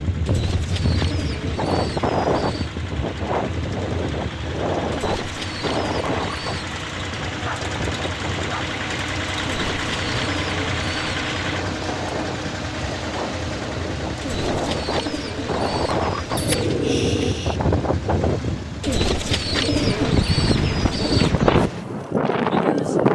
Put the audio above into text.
(no speech)